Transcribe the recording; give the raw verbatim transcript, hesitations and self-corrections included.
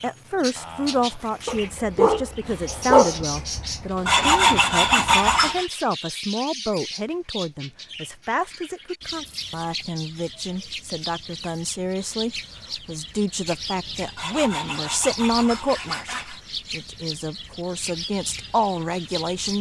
At first, Rudolph thought she had said this just because it sounded well, but on turning his head, he saw for himself a small boat heading toward them as fast as it could come. My conviction, said Doctor Thun seriously, was due to the fact that women were sitting on the court-martial. It is, of course, against all regulations